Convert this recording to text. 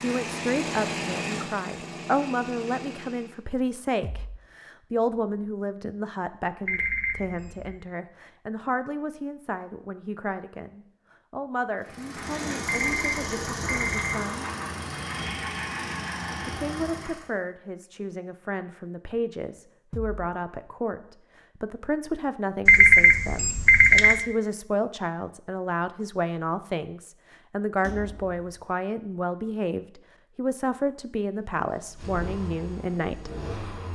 He went straight up to her and cried, "Oh, mother, let me come in for pity's sake." The old woman who lived in the hut beckoned to him to enter, and hardly was he inside when he cried again, "Oh, mother, can you tell me anything of the sister of the sun?" The king would have preferred his choosing a friend from the pages who were brought up at court, but the prince would have nothing to say to them, and as he was a spoilt child and allowed his way in all things, and the gardener's boy was quiet and well behaved, he was suffered to be in the palace morning, noon, and night.